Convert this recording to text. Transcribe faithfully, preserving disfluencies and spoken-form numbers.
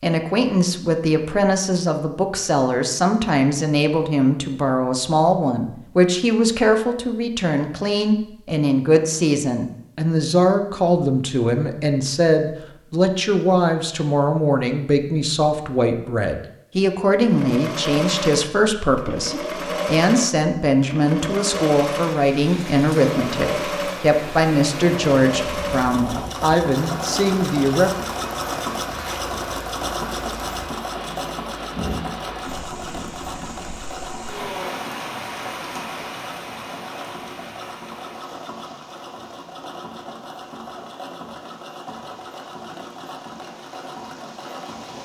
An acquaintance with the apprentices of the booksellers sometimes enabled him to borrow a small one, which he was careful to return clean and in good season. And the Tsar called them to him and said, "Let your wives tomorrow morning bake me soft white bread." He accordingly changed his first purpose and sent Benjamin to a school for writing and arithmetic, kept by Mister George Brownlow. Ivan, seeing the irreparable